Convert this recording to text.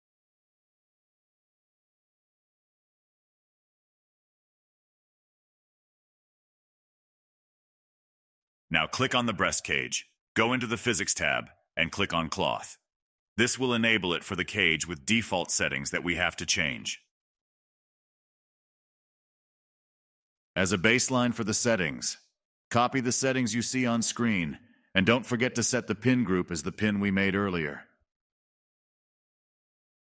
Now click on the breast cage, go into the Physics tab, and click on Cloth. This will enable it for the cage with default settings that we have to change. As a baseline for the settings, copy the settings you see on screen, and don't forget to set the pin group as the pin we made earlier.